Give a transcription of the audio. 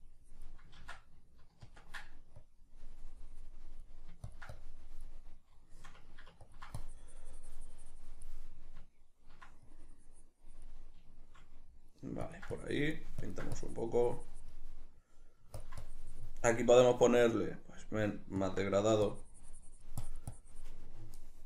Vale, por ahí pintamos un poco. Aquí podemos ponerle pues, más degradado.